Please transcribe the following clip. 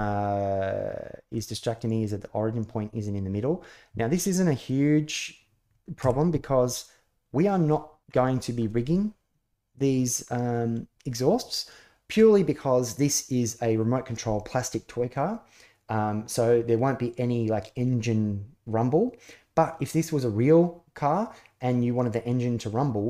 is distracting me is that the origin point isn't in the middle. Now, this isn't a huge problem because we are not going to be rigging these exhausts purely because this is a remote control plastic toy car. So there won't be any like engine rumble. But if this was a real car and you wanted the engine to rumble,